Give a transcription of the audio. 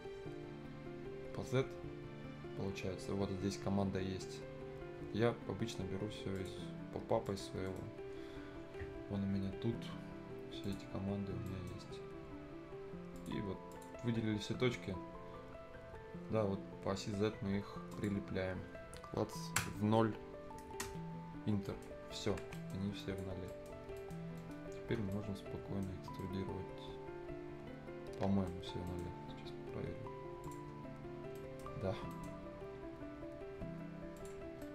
по Z, получается. Вот здесь команда есть. Я обычно беру все из попапа из своего. Вон у меня тут все эти команды у меня есть. И вот выделили все точки. Да, вот по оси Z мы их прилепляем. Клац, в 0. Интер. Все, они все в 0. Теперь мы можем спокойно экструдировать. По-моему, все в 0. Сейчас проверим. Да.